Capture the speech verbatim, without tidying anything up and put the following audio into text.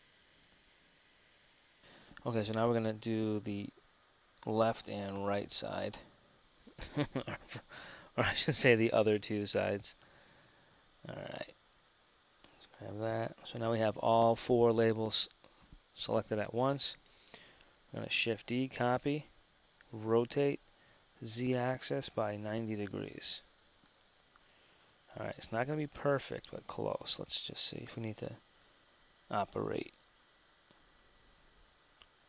Okay, so now we're gonna do the left and right side. Or I should say the other two sides. Alright. Have that. So now we have all four labels selected at once. I'm going to Shift D, copy, rotate Z-axis by ninety degrees. Alright, it's not going to be perfect, but close. Let's just see if we need to operate